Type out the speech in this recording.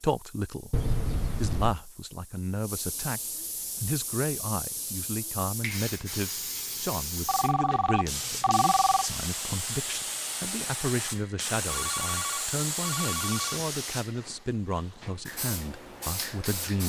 talked little. His laugh was like a nervous attack, and his grey eyes, usually calm and meditative, shone with singular brilliance at the least sign of contradiction. At the apparition of the shadows, I turned my head and saw the cabin of Spinbronn close at hand, but with a dreamy